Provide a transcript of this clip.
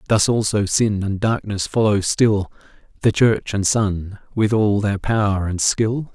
Thus also sin and darkness follow still the Church and Son, with all their power and skill.